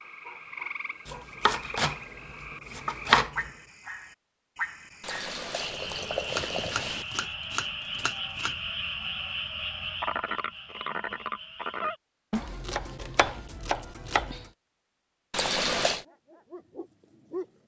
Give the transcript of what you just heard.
(no speech)